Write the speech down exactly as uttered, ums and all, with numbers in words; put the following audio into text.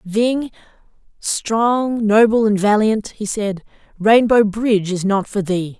Ving, strong, noble and valiant, he said, Rainbow Bridge is not for thee.